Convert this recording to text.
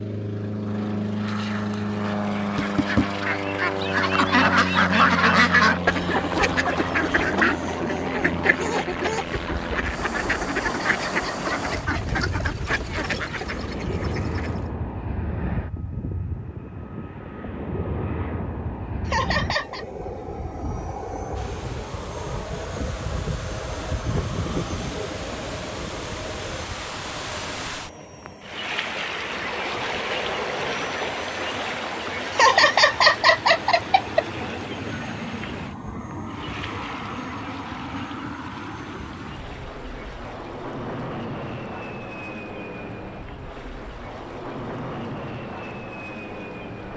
(no speech)